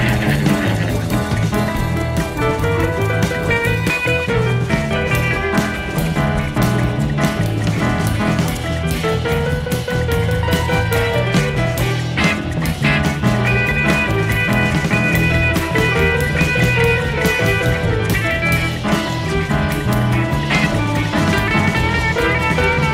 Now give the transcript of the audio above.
(no speech)